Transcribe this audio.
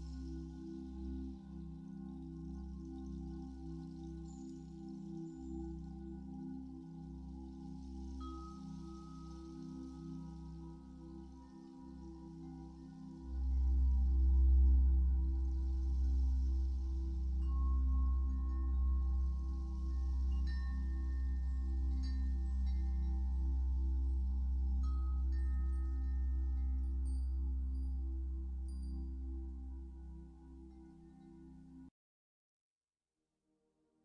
(no speech)